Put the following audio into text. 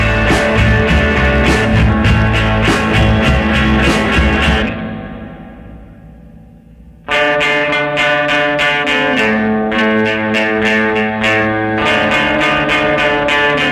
(no speech)